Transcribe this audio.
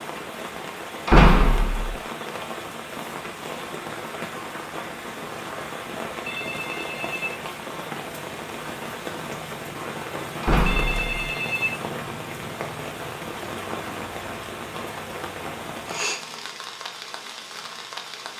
(no speech)